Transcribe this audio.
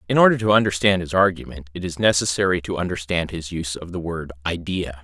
In order to understand his argument, it is necessary to understand his use of the word idea.